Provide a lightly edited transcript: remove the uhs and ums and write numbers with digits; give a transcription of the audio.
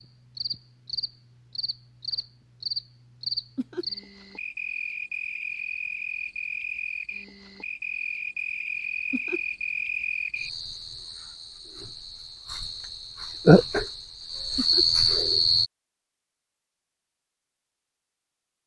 (no speech)